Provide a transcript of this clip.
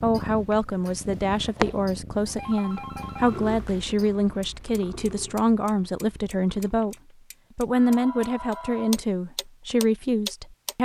Oh, how welcome was the dash of the oars close at hand. How gladly she relinquished Kitty to the strong arms that lifted her into the boat. But when the men would have helped her in too, she refused.